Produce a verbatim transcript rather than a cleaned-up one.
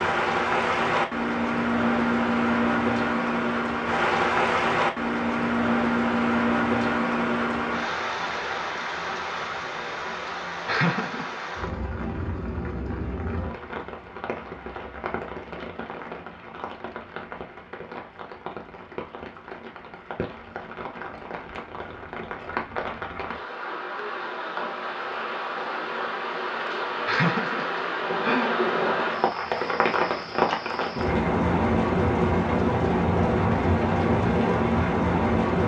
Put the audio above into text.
(no speech)